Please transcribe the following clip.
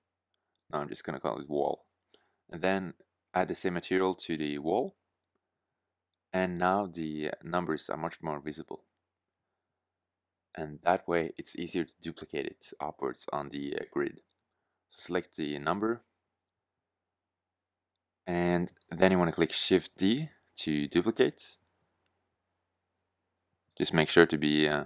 Now I'm just going to call it wall. And then add the same material to the wall. And now the numbers are much more visible. And that way it's easier to duplicate it upwards on the grid. Select the number. And then you want to click Shift D to duplicate. Just make sure to be